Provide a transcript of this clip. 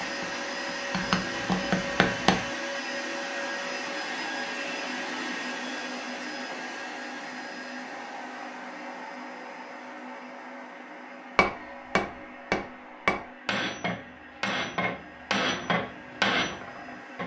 (no speech)